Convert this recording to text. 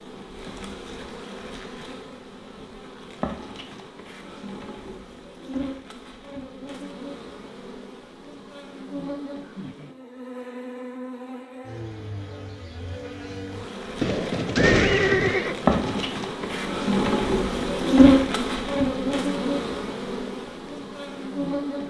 (no speech)